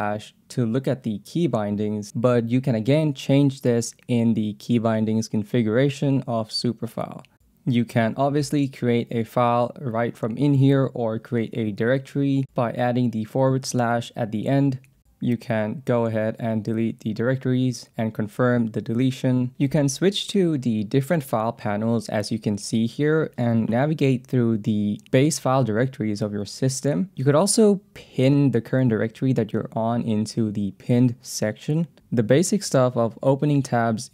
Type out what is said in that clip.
hash to look at the key bindings, but you can again change this in the key bindings configuration of Superfile. You can obviously create a file right from in here or create a directory by adding the / at the end. You can go ahead and delete the directories and confirm the deletion. You can switch to the different file panels as you can see here and navigate through the base file directories of your system. You could also pin the current directory that you're on into the pinned section. The basic stuff of opening tabs